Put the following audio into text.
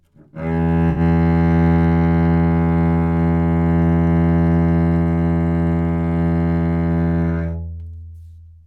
(no speech)